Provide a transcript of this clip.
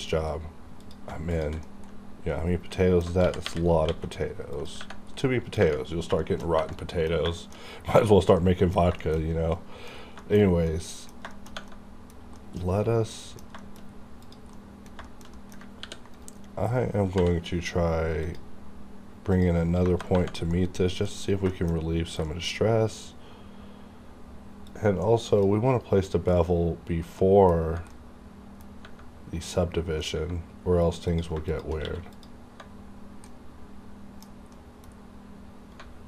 job. I'm in. Yeah, how many potatoes is that? That's a lot of potatoes. Too many potatoes. You'll start getting rotten potatoes. Might as well start making vodka, you know. Anyways, lettuce. I am going to try bring in another point to meet this, just to see if we can relieve some of the stress. And also, we want to place the bevel before the subdivision, or else things will get weird.